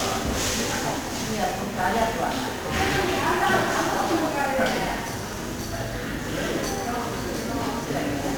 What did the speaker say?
(no speech)